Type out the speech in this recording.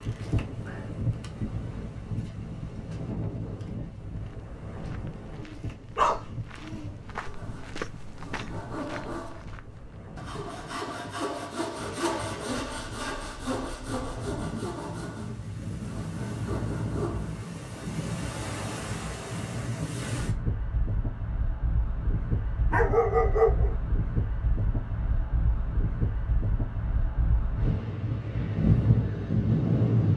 (no speech)